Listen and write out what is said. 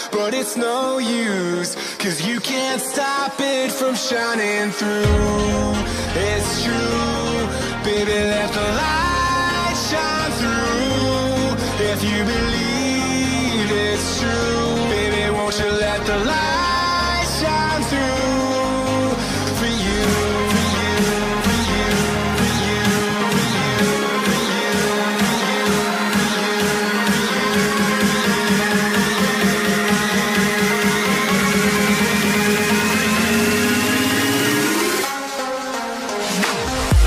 but it's no use, 'cause you can't stop it from shining through. It's true, baby, let the light shine through. If you believe it's true, baby, won't you let the light shine through for you, for you, for you, for you, for you, for you, for you, for